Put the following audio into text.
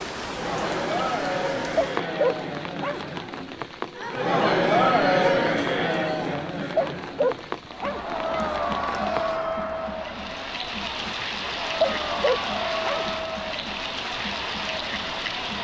(no speech)